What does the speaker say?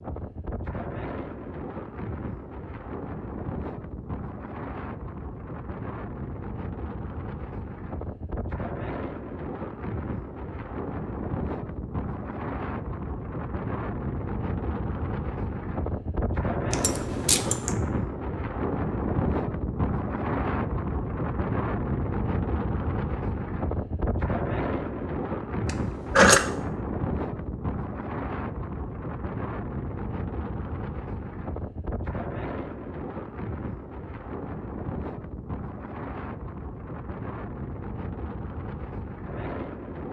(no speech)